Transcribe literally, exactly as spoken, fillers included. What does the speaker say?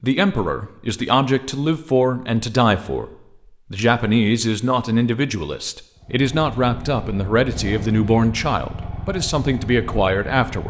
The emperor is the object to live for and to die for. The Japanese is not an individualist. It is not wrapped up in the heredity of the newborn child, but is something to be acquired afterward.